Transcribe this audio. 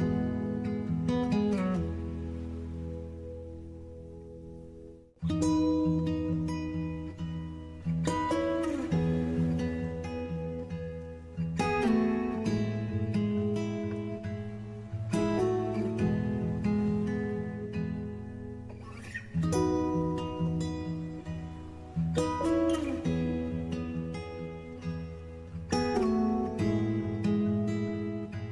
(no speech)